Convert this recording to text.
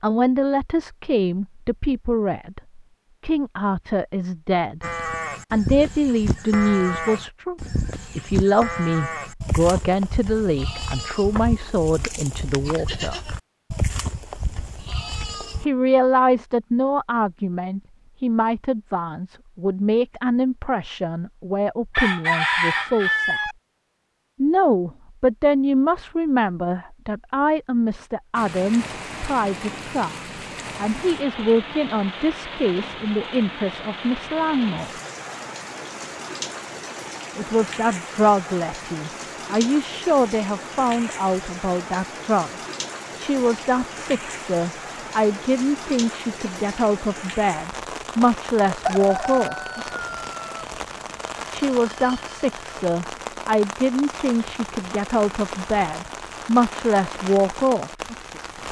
and when the letters came, the people read, "King Arthur is dead," and they believed the news was true. "If you love me, go again to the lake and throw my sword into the water." He realized that no argument he might advance would make an impression where opinions were so set. "No, but then you must remember that I am Mr. Adams' private clerk, and he is working on this case in the interest of Miss Langmore." "It was that drug, Letty. Are you sure they have found out about that drug? She was that sick, sir. I didn't think she could get out of bed, much less walk off." "She was that sick, sir. I didn't think she could get out of bed, much less walk off."